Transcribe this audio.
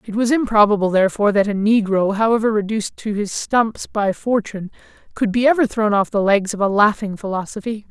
It was improbable, therefore, that a Negro, however reduced to his stumps by fortune, could be ever thrown off the legs of a laughing philosophy.